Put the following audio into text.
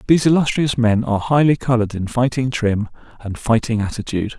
These illustrious men are highly coloured in fighting trim and fighting attitude.